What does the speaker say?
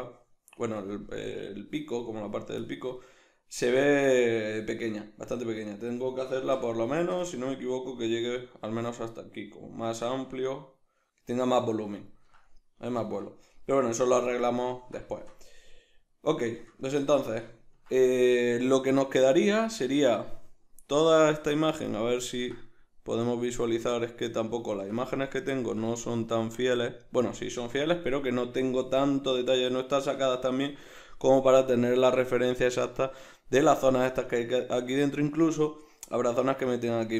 bueno, el pico, como la parte del pico, se ve pequeña, bastante pequeña. Tengo que hacerla por lo menos, si no me equivoco, que llegue al menos hasta aquí, como más amplio, que tenga más volumen, hay más vuelo. Pero bueno, eso lo arreglamos después. Ok, pues entonces, lo que nos quedaría sería toda esta imagen, a ver si podemos visualizar, es que tampoco las imágenes que tengo no son tan fieles. Bueno, sí son fieles, pero que no tengo tanto detalle, no están sacadas también como para tener la referencia exacta de las zonas estas que hay aquí dentro. Incluso habrá zonas que me tengan que